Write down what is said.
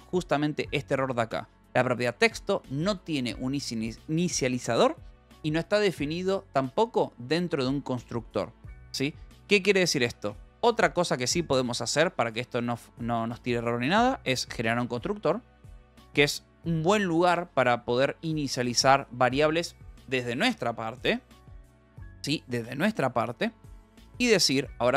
justamente este error de acá. La propiedad texto no tiene un inicializador y no está definido tampoco dentro de un constructor, ¿sí? ¿Qué quiere decir esto? Otra cosa que sí podemos hacer para que esto no nos tire error ni nada es generar un constructor, que es un buen lugar para poder inicializar variables desde nuestra parte, ¿sí? Desde nuestra parte, y decir, ahora